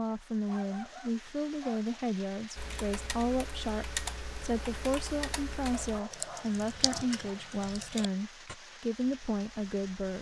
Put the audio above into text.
off from the wind, we filled away the headyards, braced all up sharp, set the foresail and trysail, and left our anchorage well astern, giving the point a good berth.